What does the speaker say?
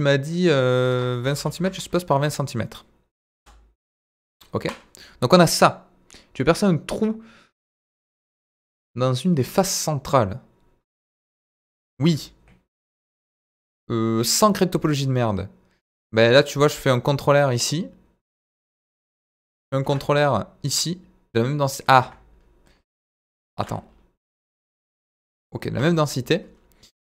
Tu m'as dit 20 cm, je suppose, par 20 cm. Ok. Donc on a ça. Tu veux percer un trou dans une des faces centrales. Oui. Sans créer de topologie de merde. Ben là, tu vois, je fais un contrôleur ici. Un contrôleur ici. De la même densité. Ah. Attends. Ok, de la même densité.